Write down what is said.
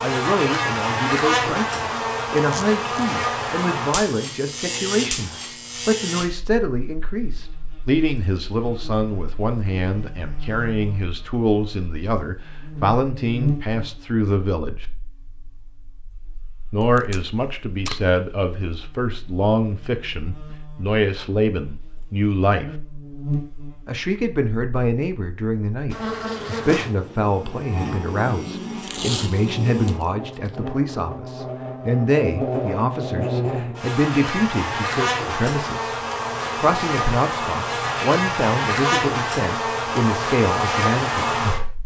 I arose and argued about Christ in a high key and with violent gesticulation, but the noise steadily increased. Leading his little son with one hand and carrying his tools in the other, Valentine passed through the village. Nor is much to be said of his first long fiction, Neues Leben, New Life. A shriek had been heard by a neighbor during the night. Suspicion of foul play had been aroused. Information had been lodged at the police office, and they, the officers, had been deputed to search the premises. Crossing the Penobscot, one found a visible descent in the scale of humanity.